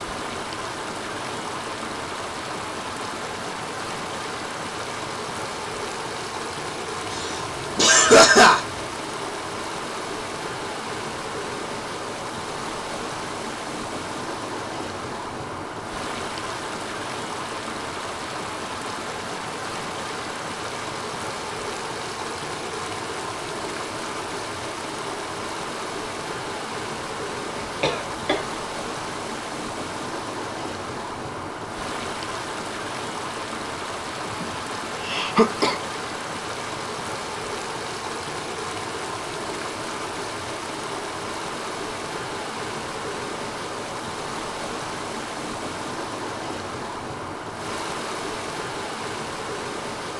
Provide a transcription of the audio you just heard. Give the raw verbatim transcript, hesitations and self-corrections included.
(no speech)